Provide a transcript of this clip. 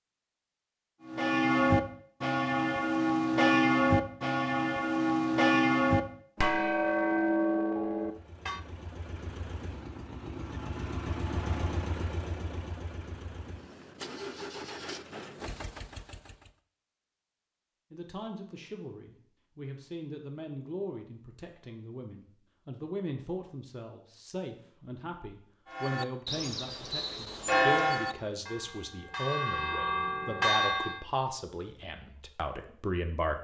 In the times of the chivalry, we have seen that the men gloried in protecting the women, and the women thought themselves safe and happy when they obtained that protection. Purely because this was the only way the battle could possibly end. Out at Brienne Bark.